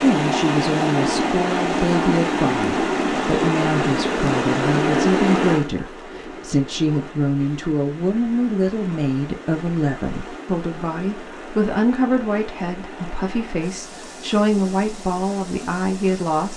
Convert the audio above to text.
and she was only a spoiled baby of 5, but now his pride in her was even greater, since she had grown into a womanly little maid of 11. Shouldered body, with uncovered white head and puffy face, showing the white ball of the eye he had lost,